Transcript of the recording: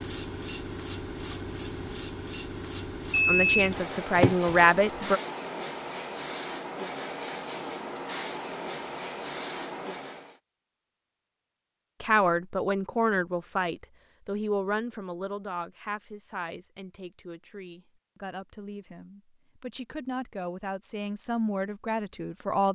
On the chance of surprising a rabbit, coward, but when cornered will fight, though he will run from a little dog half his size and take to a tree. Got up to leave him, but she could not go without saying some word of gratitude for all